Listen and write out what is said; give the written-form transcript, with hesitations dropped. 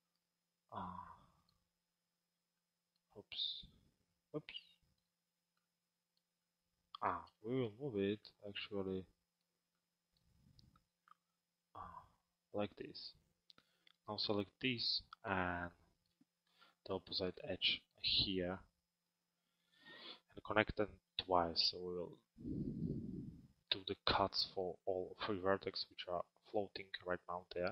Oops. We will move it actually like this. Now select this and the opposite edge here and connect them twice. So we will do the cuts for all 3 vertices which are floating right now there.